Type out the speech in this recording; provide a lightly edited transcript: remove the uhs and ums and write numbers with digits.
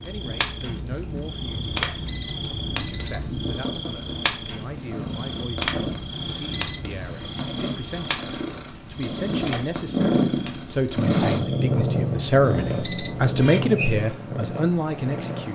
At any rate, there is no more for you to get. You confessed without colour the idea of my voyage to succeed the heiress it presented to be essentially necessary so to maintain the dignity of the ceremony as to make it appear as unlike an execution